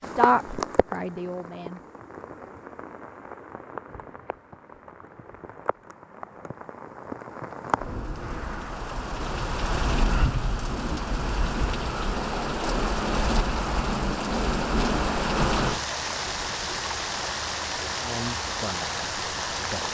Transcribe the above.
Stop! cried the old man.